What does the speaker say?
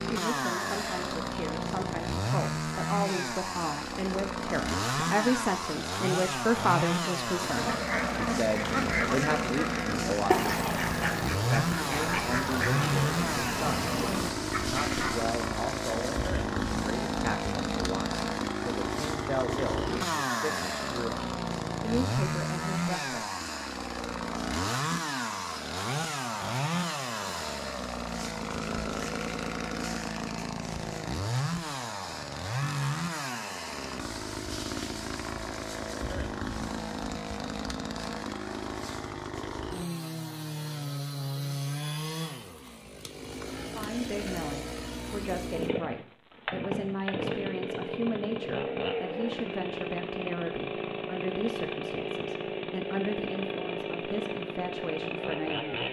You listen sometimes with tears, sometimes with hope, but always with awe and with terror to every sentence in which her father was concerned. He said, "They'd have to eat me so often. That son, not to dwell also in her great attachment to one, till the king fell ill, sickness grew up." The newspaper and his breakfast. Big Millie were just getting right. It was in my experience of human nature that he should venture back to Narrabee under these circumstances and under the influence of his infatuation for Naomi.